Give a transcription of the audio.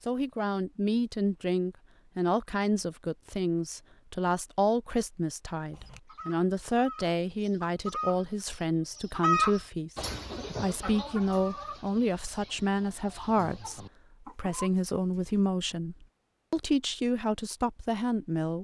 So he ground meat and drink and all kinds of good things to last all Christmastide, and on the third day he invited all his friends to come to a feast. I speak, you know, only of such men as have hearts, pressing his own with emotion. I'll teach you how to stop the hand mill